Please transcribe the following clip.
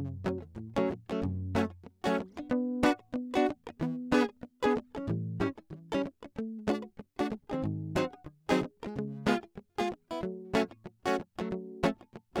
(no speech)